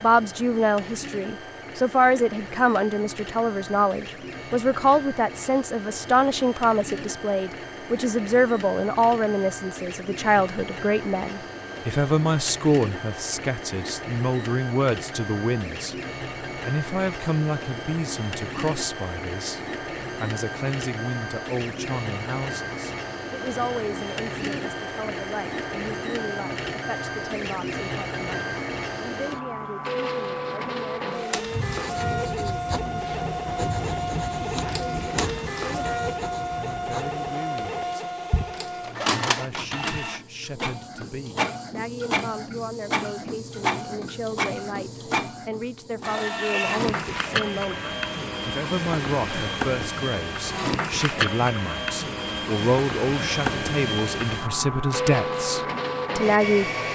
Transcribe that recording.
Bob's juvenile history, so far as it had come under Mr. Tulliver's knowledge, was recalled with that sense of astonishing promise it displayed, which is observable in all reminiscences of the childhood of great men. If ever my scorn hath scattered mouldering words to the winds, and if I have come like a besom to cross spiders, and as a cleansing wind to old charnel houses. It was always an incident Mr. Tulliver liked and would dearly like to fetch the 10 bob some part of money. And then he added, thinking it ordinarily an I am verily weary of it, and of a sheepish shepherd to be. Maggie and Tom threw on their clothes hastily in the chill grey light, and reached their father's room almost at the same moment. If ever my wrath hath burst graves, shifted landmarks, or rolled old shattered tables into precipitous depths. To Maggie,